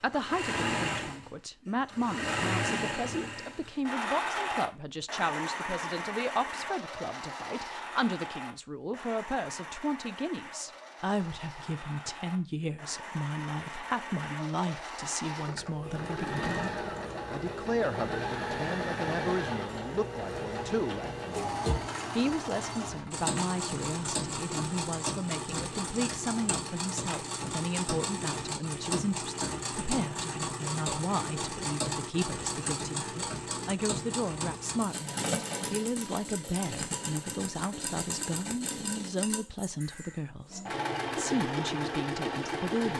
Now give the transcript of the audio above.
At the height of the French banquet, Matt Monk announced that the president of the Cambridge Boxing Club had just challenged the president of the Oxford Club to fight, under the King's rule, for a purse of 20 guineas. I would have given 10 years of my life, half my life, to see once more the living again. I declare, Hubbard, you tanned like an Aboriginal and looked like one, too. He was less concerned about my curiosity than he was for making a complete summing up for himself of any important matter in which he was interested, prepared to know not why to believe that the keeper is the guilty man. I go to the door and rap smartly. He lives like a bear, never goes out without his gun, and is only pleasant for the girls. Soon she was being taken to the pavilion.